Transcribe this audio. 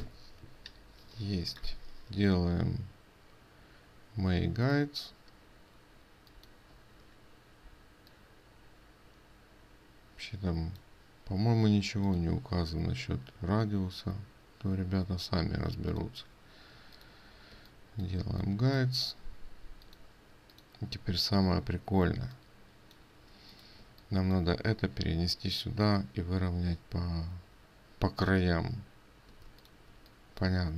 Есть. Делаем Make Guides. Вообще там, по-моему, ничего не указано насчет радиуса. То ребята сами разберутся. Делаем Guides. И теперь самое прикольное. Нам надо это перенести сюда и выровнять по краям. Понятно.